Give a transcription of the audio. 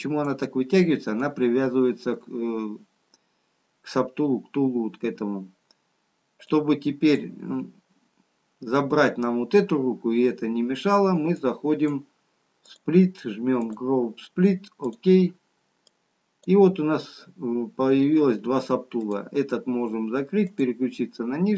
Почему она так вытягивается? Она привязывается к сабтулу, к тулу, вот к этому. Чтобы теперь забрать нам вот эту руку и это не мешало, мы заходим в сплит, жмем Group Split, ОК. И вот у нас появилось два сабтула. Этот можем закрыть, переключиться на нижний.